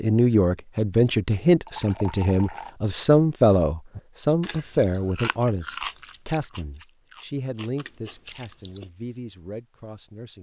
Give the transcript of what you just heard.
in New York had ventured to hint something to him of some affair with an artist. Caston. She had linked this Caston with V.V.'s Red Cross nursing